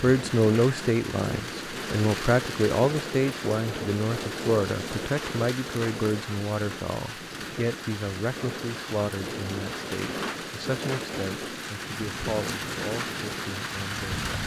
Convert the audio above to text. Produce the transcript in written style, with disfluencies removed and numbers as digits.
Birds know no state lines, and while practically all the states lying to the north of Florida protect migratory birds and waterfowl, yet these are recklessly slaughtered in that state to such an extent as to be appalling to all Christian and bird.